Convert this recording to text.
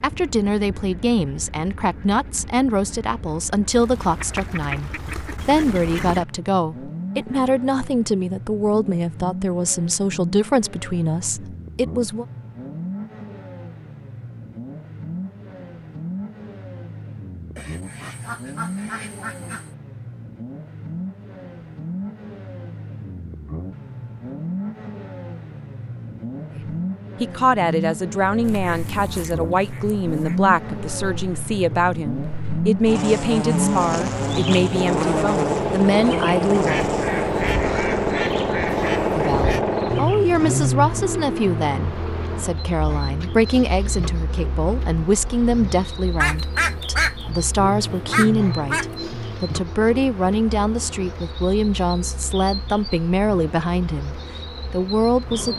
After dinner they played games and cracked nuts and roasted apples until the clock struck 9. Then Birdie got up to go. It mattered nothing to me that the world may have thought there was some social difference between us. It was what he caught at it as a drowning man catches at a white gleam in the black of the surging sea about him. It may be a painted spar, it may be empty foam. The men idly read. "Oh, you're Mrs. Ross's nephew, then," said Caroline, breaking eggs into her cake bowl and whisking them deftly round. The stars were keen and bright, but to Birdie, running down the street with William John's sled thumping merrily behind him, the world was a